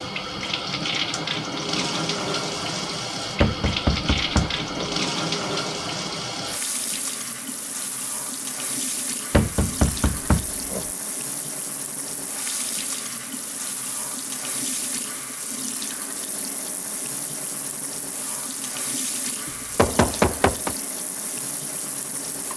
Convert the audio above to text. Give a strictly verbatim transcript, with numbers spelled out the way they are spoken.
(no speech)